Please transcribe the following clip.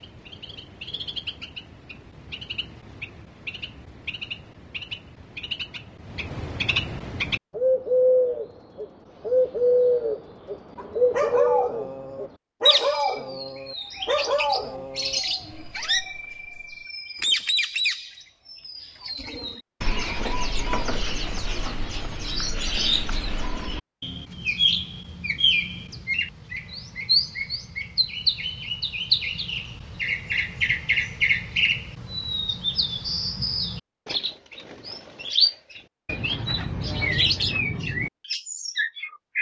(no speech)